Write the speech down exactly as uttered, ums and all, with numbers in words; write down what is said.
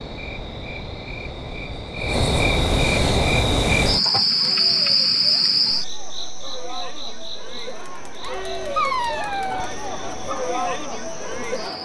(no speech)